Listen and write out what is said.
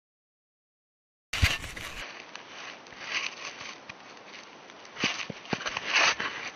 (no speech)